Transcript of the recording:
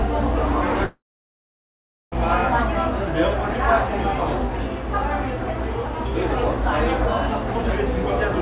(no speech)